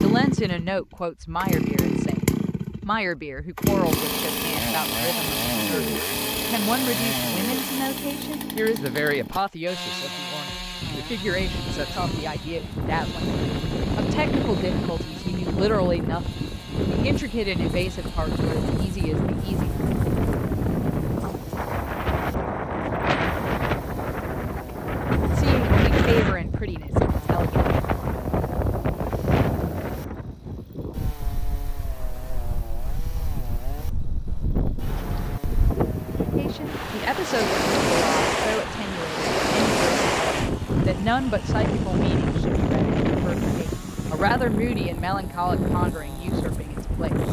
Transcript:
The lens in a note quotes Meyerbeer as saying, Meyerbeer, who quarreled with Chopin about the rhythm of his verse, can one reduce women to notation? Here is the very apotheosis of the ornament. The figuration sets off the idea of dazzling. Of technical difficulties, he knew literally nothing. The intricate and invasive parts were as easy as the easy. Seeing only favor and prettiness in his elegant. The episode was so attenuated that none but psychical meanings should be read into the first page, a rather moody and melancholic pondering usurping its place.